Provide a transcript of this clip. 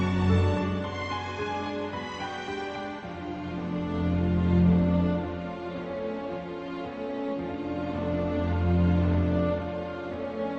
(no speech)